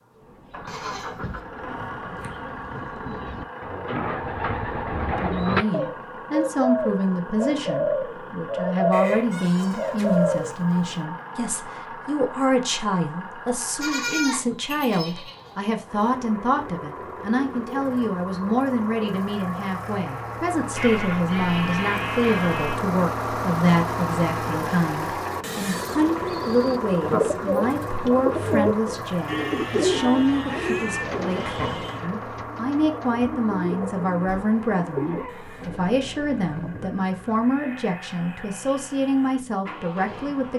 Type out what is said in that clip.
And so improving the position, which I have already gained in his estimation. Yes, you are a child, a sweet, innocent child. I have thought and thought of it, and I can tell you I was more than ready to meet him halfway. The present state of his mind is not favorable to work of that exacting kind. In 100 little ways, my poor friendless Jack has shown me that he is grateful. I may quiet the minds of our reverend brethren if I assure them that my former objection to associating myself directly with the